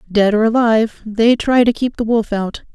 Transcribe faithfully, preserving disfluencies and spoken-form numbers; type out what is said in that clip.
Dead or alive, they try to keep the wolf out.